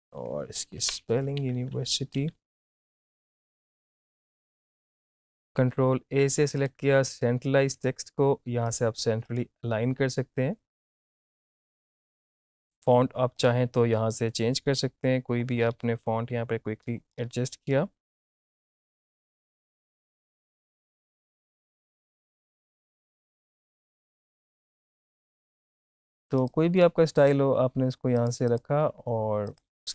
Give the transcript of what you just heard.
और इसकी spelling university, control ए से सिलेक्ट किया सेंट्रलाइज टेक्स्ट को, यहाँ से आप सेंट्रली अलाइन कर सकते हैं। फ़ॉन्ट आप चाहें तो यहाँ से चेंज कर सकते हैं, कोई भी आपने फ़ॉन्ट यहाँ पे क्विकली एडजस्ट किया। तो कोई भी आपका स्टाइल हो, आपने इसको यहाँ से रखा और